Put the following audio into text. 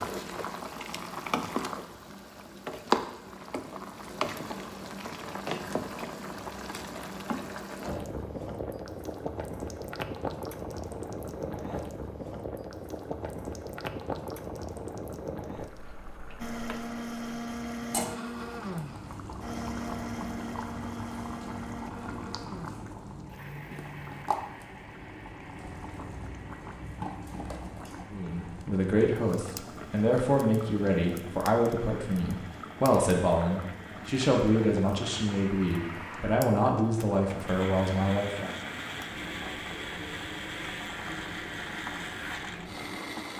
With a great host, and therefore make you ready, for I will depart from you. Well, said Balin, she shall bleed as much as she may bleed, but I will not lose the life of her while my life lasts.